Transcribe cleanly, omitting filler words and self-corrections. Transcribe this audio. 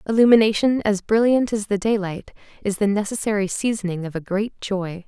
Illumination as brilliant as the daylight is the necessary seasoning of a great joy.